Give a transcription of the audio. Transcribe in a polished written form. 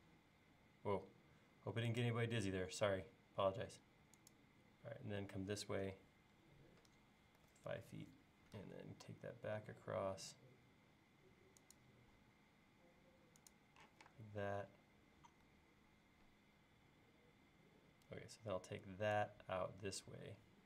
Whoa. Hope I didn't get anybody dizzy there. Sorry. Apologize. All right, and then come this way 5 feet, and then take that back across like that. Okay, so then I'll take that out this way.